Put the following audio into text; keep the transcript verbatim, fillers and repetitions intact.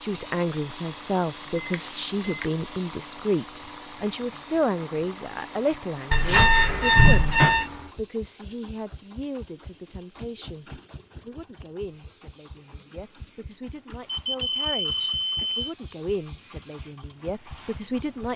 She was angry with herself because she had been indiscreet, and she was still angry, a little angry, with him, because he had yielded to the temptation. "We wouldn't go in," said Lady Amelia, "because we didn't like to fill the carriage." "We wouldn't go in," said Lady Amelia, "because we didn't like